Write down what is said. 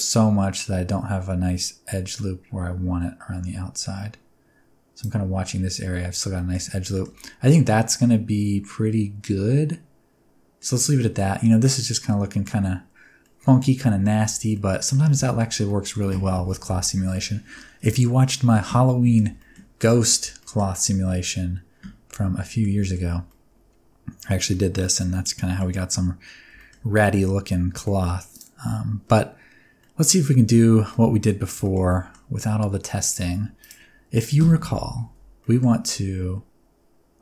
so much that I don't have a nice edge loop where I want it around the outside. So I'm kind of watching this area. I've still got a nice edge loop. I think that's going to be pretty good. So let's leave it at that. You know, this is just kind of looking kind of funky, kind of nasty, but sometimes that actually works really well with cloth simulation. If you watched my Halloween ghost cloth simulation from a few years ago, I actually did this, and that's kind of how we got some ratty looking cloth. But let's see if we can do what we did before without all the testing. If you recall, we want to